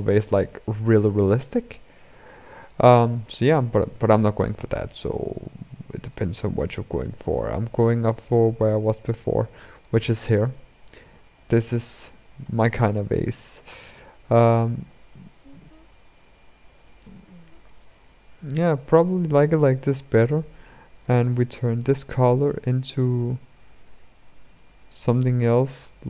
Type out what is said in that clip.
It's like really realistic. So yeah, but I'm not going for that, so it depends on what you're going for. I'm going up for where I was before, which is here. This is my kind of vase. Yeah, probably like it like this better, and we turn this color into something else,